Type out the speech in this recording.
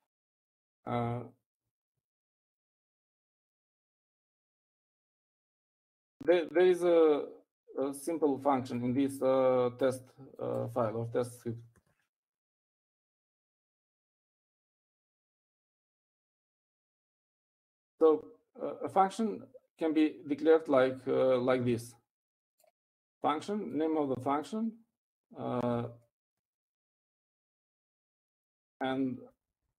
There is a simple function in this test file or test script. So a function can be declared like this. Function, name of the function, and